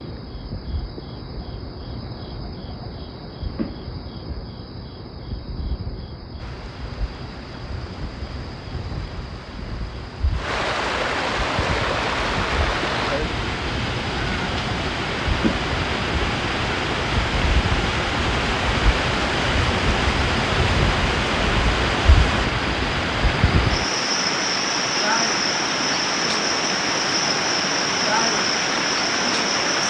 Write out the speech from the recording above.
(no speech)